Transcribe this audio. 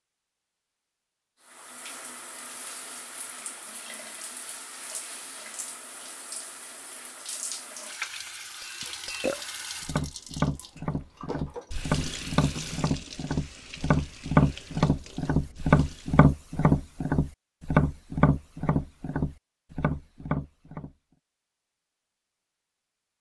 (no speech)